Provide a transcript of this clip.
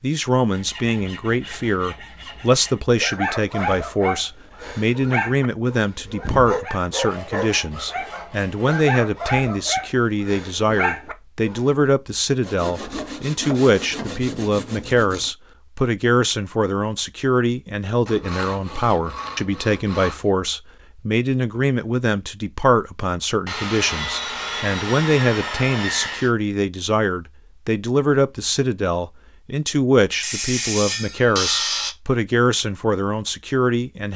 These Romans, being in great fear, lest the place should be taken by force, made an agreement with them to depart upon certain conditions. And when they had obtained the security they desired, they delivered up the citadel, into which the people of Machaerus put a garrison for their own security, and held it in their own power, should be taken by force, made an agreement with them to depart upon certain conditions. And when they had obtained the security they desired, they delivered up the citadel, into which the people of Machaerus put a garrison for their own security, and